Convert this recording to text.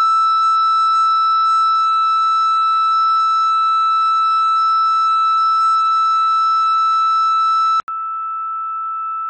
(no speech)